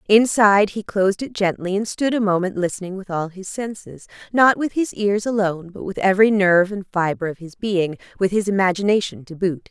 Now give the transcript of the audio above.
Inside, he closed it gently and stood a moment listening with all his senses, not with his ears alone, but with every nerve and fiber of his being, with his imagination to boot.